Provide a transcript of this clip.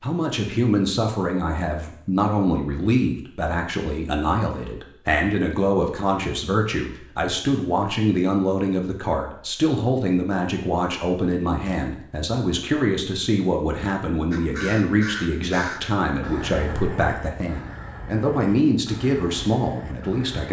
How much of human suffering I have not only relieved, but actually annihilated. And in a glow of conscious virtue, I stood watching the unloading of the cart, still holding the magic watch open in my hand, as I was curious to see what would happen when we again reached the exact time at which I had put back the hand. And though my means to give are small, at least I can